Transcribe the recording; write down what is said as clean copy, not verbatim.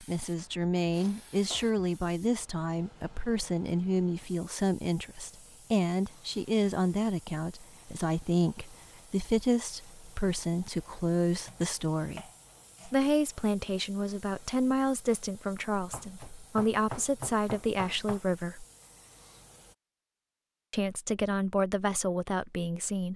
Mrs. Germain is surely by this time a person in whom you feel some interest, and she is on that account, as I think, the fittest person to close the story. The Hayes plantation was about 10 miles distant from Charleston, on the opposite side of the Ashley River. Chance to get on board the vessel without being seen.